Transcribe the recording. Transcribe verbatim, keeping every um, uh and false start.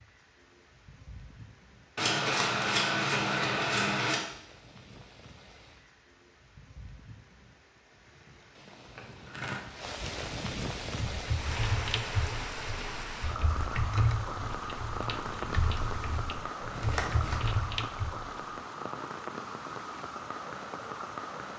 (no speech)